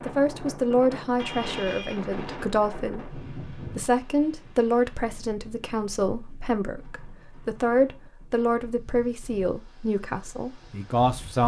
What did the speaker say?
The first was the Lord High Treasurer of England, Godolphin. The second, the Lord President of the Council, Pembroke. The third, the Lord of the Privy Seal, Newcastle.